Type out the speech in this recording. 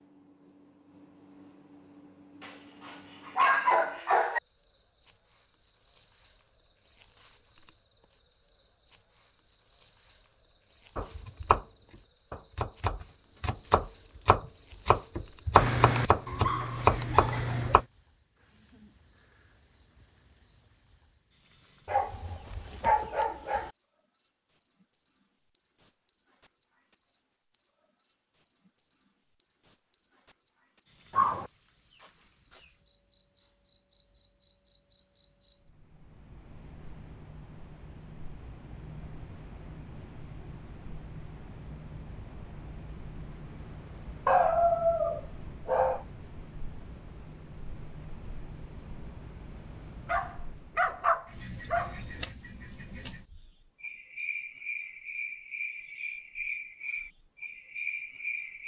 (no speech)